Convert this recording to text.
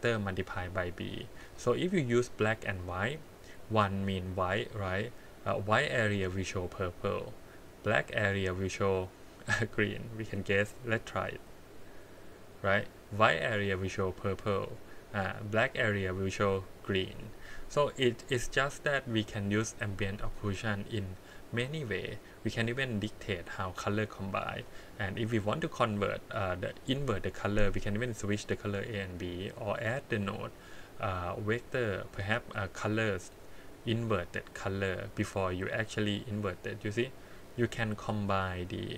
factor multiplied by b. So if you use black and white, 1 mean white, right? White area will show purple, black area will show green. We can guess. Let's try it. Right? White area will show purple, black area will show green. So it is just that we can use ambient occlusion in many ways. We can even dictate how color combine, and if we want to convert invert the color, we can even switch the color A and B, or add the node vector, perhaps colors inverted color before you actually invert it. You see, you can combine the